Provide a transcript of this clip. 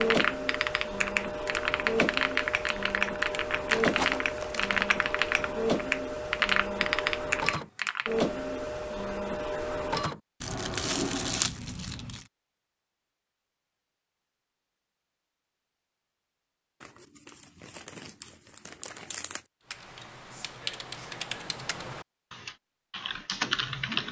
(no speech)